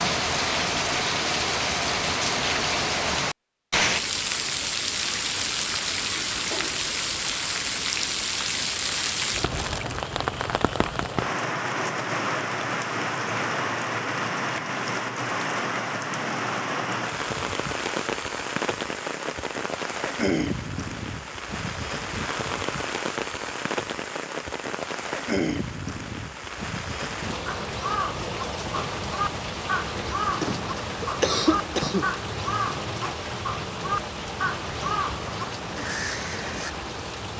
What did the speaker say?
(no speech)